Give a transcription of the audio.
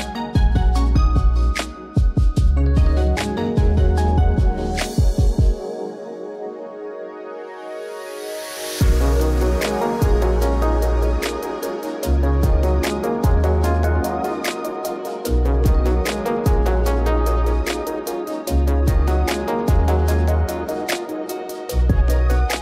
(no speech)